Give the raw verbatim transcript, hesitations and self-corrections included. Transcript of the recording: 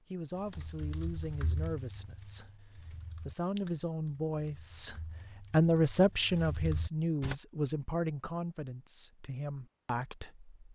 He was obviously losing his nervousness. The sound of his own voice and the reception of his news was imparting confidence to him. Fact.